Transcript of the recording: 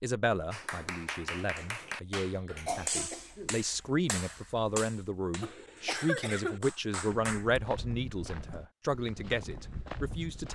Isabella, I believe she is 11, a year younger than Kathy, lay screaming at the farther end of the room, shrieking as if witches were running red-hot needles into her, struggling to get it, refused to